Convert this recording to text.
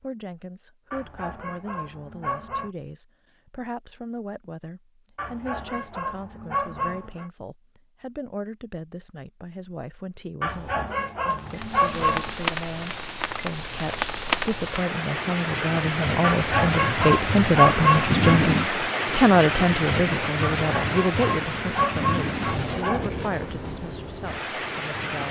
Poor Jenkins, who had coughed more than usual the last 2 days, perhaps from the wet weather, and whose chest in consequence was very painful, had been ordered to bed this night by his wife when tea was over. "It's the way to treat a man," exclaimed Ketch, disappointment of hunger driving him almost into the state hinted at by Mrs. Jenkins. "Cannot attend to your business and go together. You will get your dismissal from me. You won't require to dismiss yourself," said Mr.